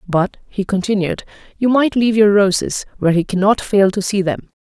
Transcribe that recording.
But, he continued, you might leave your roses where he cannot fail to see them.